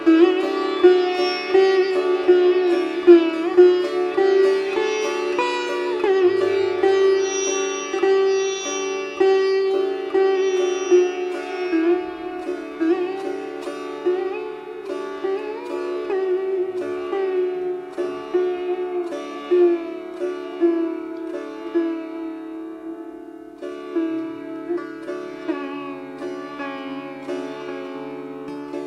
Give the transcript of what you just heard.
(no speech)